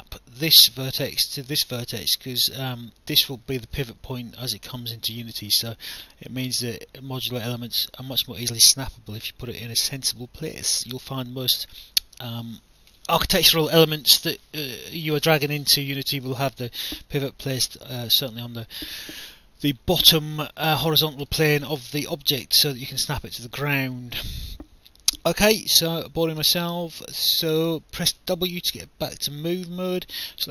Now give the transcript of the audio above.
this vertex to this vertex, because this will be the pivot point as it comes into Unity, so it means that modular elements are much more easily snappable if you put it in a sensible place. You'll find most architectural elements that you are dragging into Unity will have the pivot placed certainly on the bottom horizontal plane of the object, so that you can snap it to the ground. Okay, so boarding myself, so press W to get back to move mode. So